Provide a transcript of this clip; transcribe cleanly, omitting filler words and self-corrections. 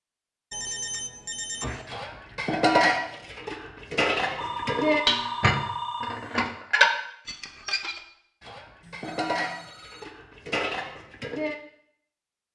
(no speech)